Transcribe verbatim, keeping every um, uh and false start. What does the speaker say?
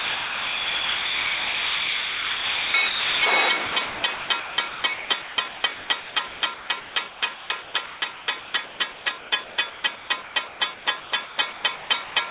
(no speech)